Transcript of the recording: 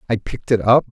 I picked it up